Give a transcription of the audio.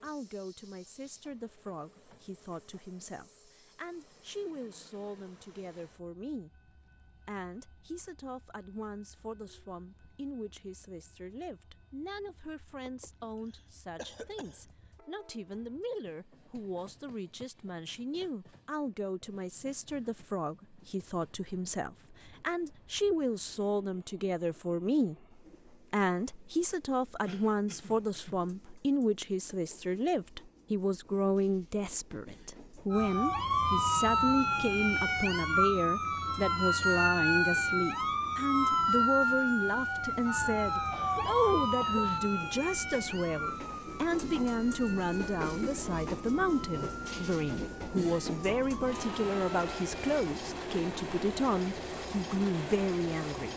"I'll go to my sister the frog," he thought to himself, "and she will sew them together for me." And he set off at once for the swamp in which his sister lived. None of her friends owned such things, not even the miller, who was the richest man she knew. "I'll go to my sister the frog," he thought to himself, "and she will sew them together for me." And he set off at once for the swamp in which his sister lived. He was growing desperate when he suddenly came upon a bear that was lying asleep. And the Wolverine laughed and said, "Oh, that will do just as well," and began to run down the side of the mountain. Grim, who was very particular about his clothes, came to put it on. He grew very angry.